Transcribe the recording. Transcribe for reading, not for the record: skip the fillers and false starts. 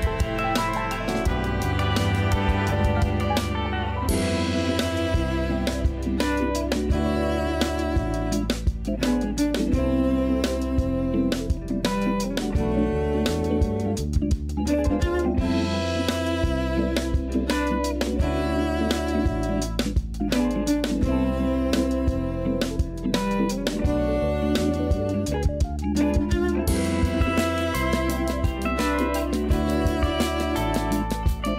(no speech)